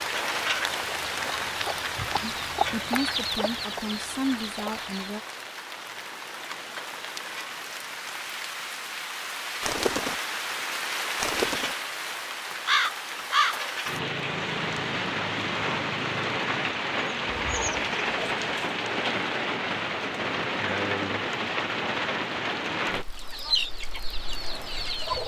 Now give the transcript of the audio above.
It must depend upon some desire and work.